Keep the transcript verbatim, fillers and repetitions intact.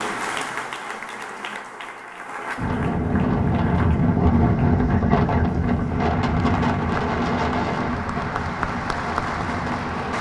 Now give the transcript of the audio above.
(no speech)